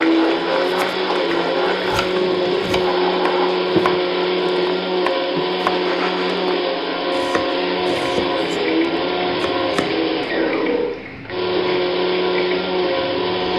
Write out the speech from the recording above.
(no speech)